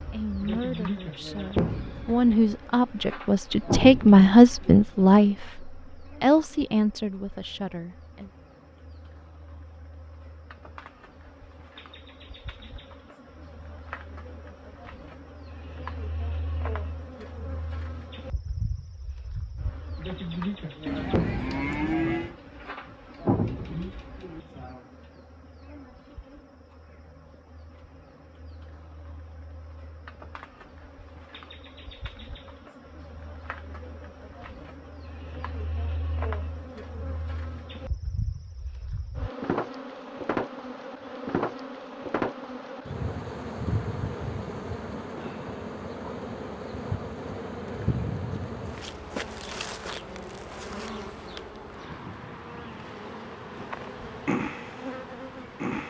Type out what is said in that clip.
A murderer, sir. One whose object was to take my husband's life. Elsie answered with a shudder.